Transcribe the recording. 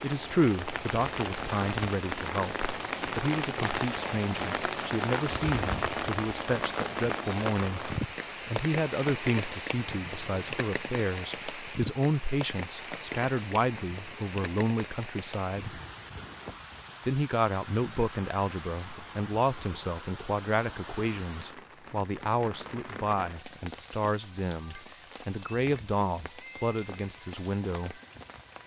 It is true, the doctor was kind and ready to help, but he was a complete stranger; she had never seen him till he was fetched that dreadful morning, and he had other things to see to besides her affairs, his own patients, scattered widely over a lonely countryside. Then he got out note book and algebra and lost himself in quadratic equations, while the hours slipped by and the stars dimmed, and a gray of dawn flooded against his window.